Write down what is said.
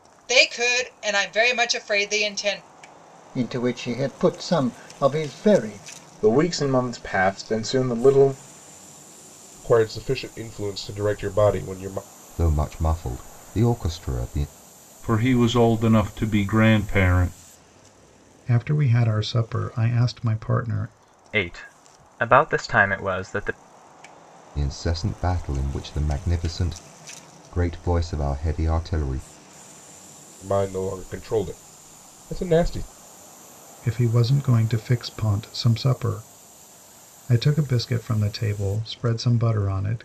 They could, and I'm very much afraid they intend. Into which he had put some of his very... The weeks and months passed, and soon the little... acquired sufficient influence to direct your body when your... Though much muffled, the orchestra at the... For he was old enough to be grandparent. After we had our supper, I asked my partner... 8. About this time it was that the incessant battle in which the magnificent, great voice of our heavy artillery... mind no longer controlled it. That's a nasty... If he wasn't going to fix Pont some supper. I took a biscuit from the table, spread some butter on it,